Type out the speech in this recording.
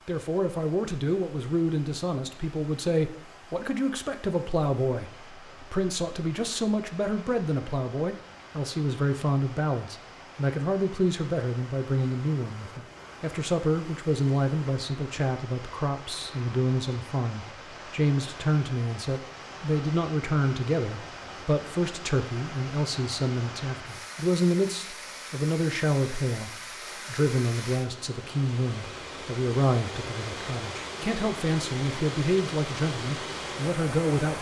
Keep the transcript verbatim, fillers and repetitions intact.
Therefore, if I were to do what was rude and dishonest, people would say, "What could you expect of a ploughboy? Prince ought to be just so much better bred than a ploughboy." Elsie was very fond of ballads, and I could hardly please her better than by bringing a new one with me. After supper, which was enlivened by simple chat about the crops and the doings on the farm, James turned to me and said they did not return together, but first Turkey and Elsie some minutes after. It was in the midst of another shower of hail, driven on the blasts of a keen wind, that we arrived at the little cottage. I can't help fancying if he had behaved like a gentleman and let her go without